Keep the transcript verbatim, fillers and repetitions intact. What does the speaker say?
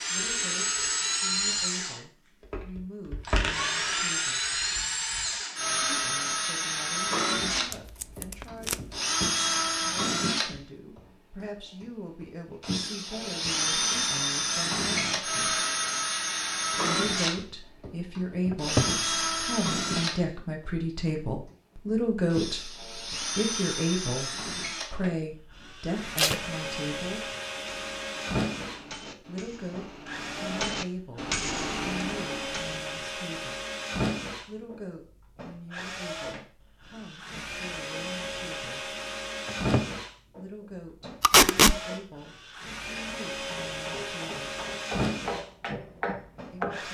Remove. And try what you can do. Perhaps you will be able to see better than your Little goat, if you're able, come and deck my pretty table. Little goat, if you're able, pray, deck out my table. Little goat, when you're able, remove my table. Little goat, when you're able, come and pray on my table. Little goat, when you're able, remove my table.